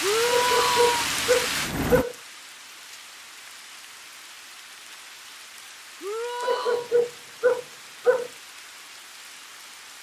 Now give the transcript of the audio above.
(no speech)